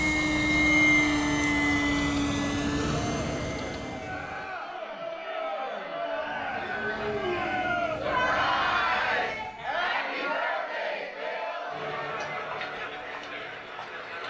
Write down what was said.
(no speech)